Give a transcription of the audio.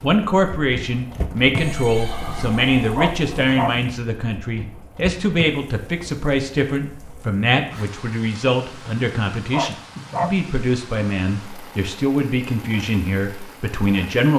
One corporation may control so many of the richest iron mines of the country as to be able to fix a price different from that which would result under competition. To be produced by man, there still would be confusion here between a general